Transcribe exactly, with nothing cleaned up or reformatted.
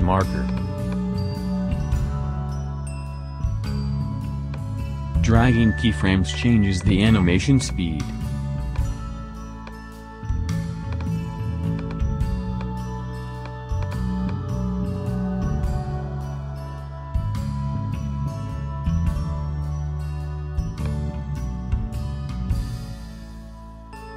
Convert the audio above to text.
Marker. Dragging keyframes changes the animation speed.